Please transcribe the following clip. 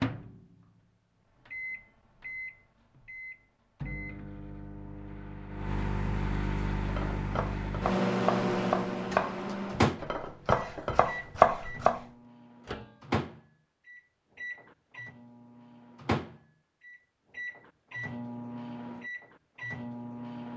(no speech)